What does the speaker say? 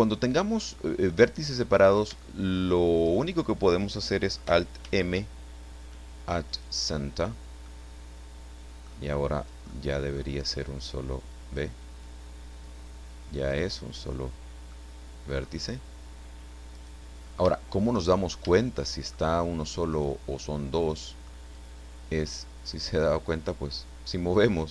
Cuando tengamos vértices separados, lo único que podemos hacer es Alt M, Alt Center, y ahora ya debería ser un solo, ¿ve? Ya es un solo vértice. Ahora, ¿cómo nos damos cuenta si está uno solo o son dos? Si se da cuenta, pues si movemos